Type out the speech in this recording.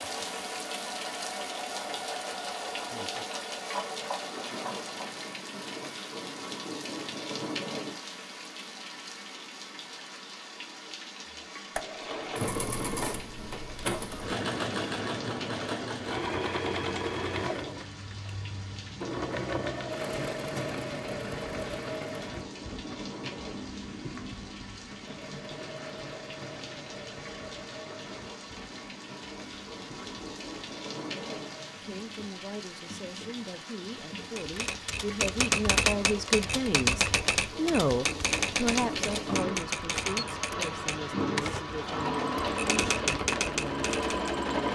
From the writer's assertion that he, at 40, would have eaten up all his good things. No, perhaps not all his pursuits, as some of the